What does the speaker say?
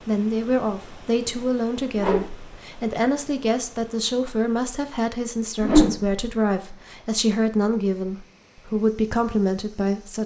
Then they were off, they two alone together, and Annesley guessed that the chauffeur must have had his instructions where to drive, as she heard none given, who would be complimented by such